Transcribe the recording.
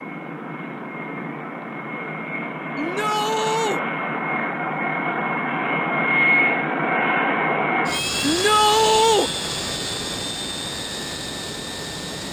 (no speech)